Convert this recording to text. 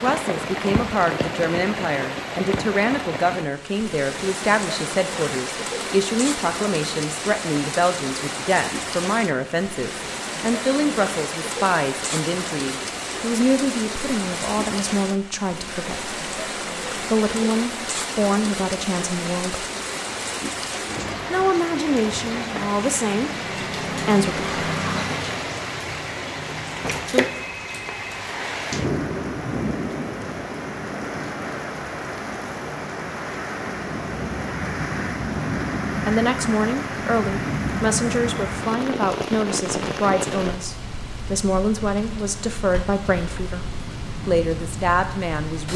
Brussels became a part of the German Empire, and a tyrannical governor came there to establish his headquarters, issuing proclamations threatening the Belgians with death for minor offenses, and filling Brussels with spies and intrigue. It was nearly the epitome of all that Westmoreland tried to prevent. The little one, born without a chance in the world. No imagination, all the same. Ends with And the next morning, early, messengers were flying about with notices of the bride's illness. Miss Moreland's wedding was deferred by brain fever. Later, the stabbed man was